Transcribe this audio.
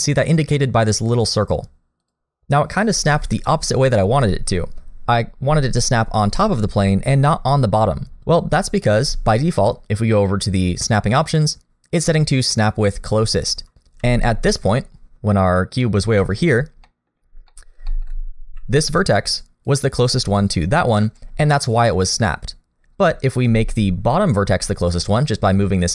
See that indicated by this little circle. Now it kind of snapped the opposite way that I wanted it to. I wanted it to snap on top of the plane and not on the bottom. Well, that's because by default, if we go over to the snapping options, it's setting to snap with closest. And at this point, when our cube was way over here, this vertex was the closest one to that one, and that's why it was snapped. But if we make the bottom vertex the closest one, just by moving this